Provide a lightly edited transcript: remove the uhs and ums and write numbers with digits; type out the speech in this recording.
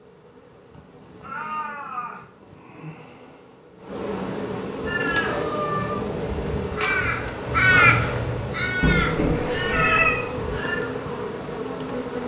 (no speech)